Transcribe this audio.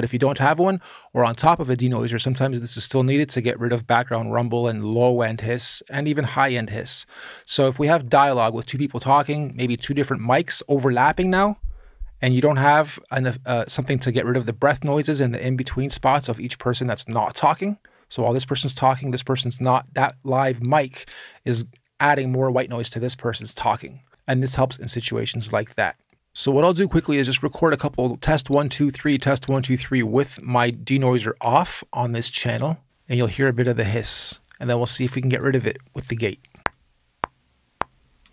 If you don't have one, or on top of a denoiser, sometimes this is still needed to get rid of background rumble and low-end hiss and even high-end hiss. So if we have dialogue with two people talking, maybe two different mics overlapping now, and you don't have something to get rid of the breath noises and the in-between spots of each person that's not talking. So while this person's talking, this person's not, that live mic is adding more white noise to this person's talking. And this helps in situations like that. So what I'll do quickly is just record a couple test 1, 2, 3, test 1, 2, 3 with my denoiser off on this channel, and you'll hear a bit of the hiss, and then we'll see if we can get rid of it with the gate.